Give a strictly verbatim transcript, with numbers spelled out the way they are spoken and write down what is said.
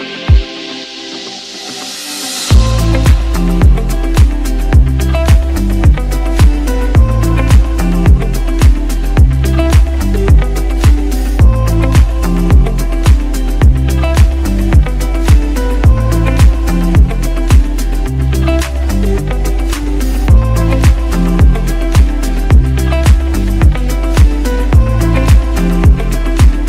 (no speech)